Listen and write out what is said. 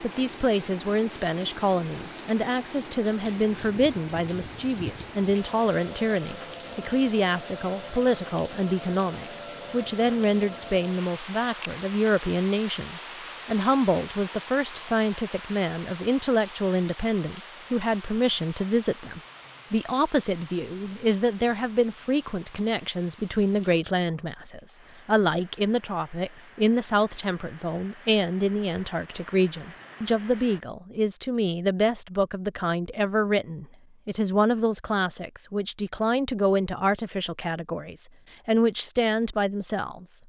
But these places were in Spanish colonies, and access to them had been forbidden by the mischievous and intolerant tyranny, ecclesiastical, political, and economic, which then rendered Spain the most backward of European nations; and Humboldt was the first scientific man of intellectual independence who had permission to visit them. The opposite view is that there have been frequent connections between the great land masses, alike in the tropics, in the south temperate zone, and in the Antarctic region. Of the Beagle is to me the best book of the kind ever written. It is one of those classics which decline to go into artificial categories, and which stand by themselves.